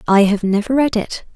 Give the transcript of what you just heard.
I have never read it.